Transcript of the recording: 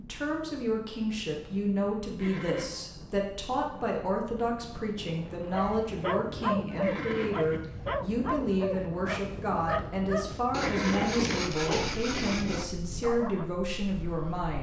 terms of your kingship you know to be this, that taught by orthodox preaching the knowledge of your King and Creator, you believe and worship God, and as far as man is able, pay Him the sincere devotion of your mind.